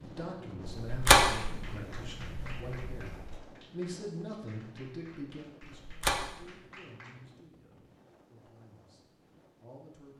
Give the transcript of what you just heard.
Documents and advertising practitioner, white hair. And he said nothing to Dick began. All the